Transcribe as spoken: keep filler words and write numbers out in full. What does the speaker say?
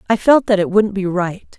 I felt that it wouldn't be right.